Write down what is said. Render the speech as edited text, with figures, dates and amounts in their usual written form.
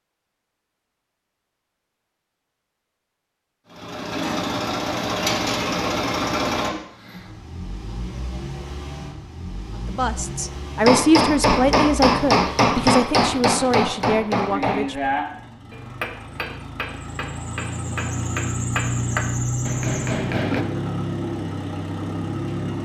The busts. I received her as politely as I could, because I think she was sorry she dared me to walk to Richmond.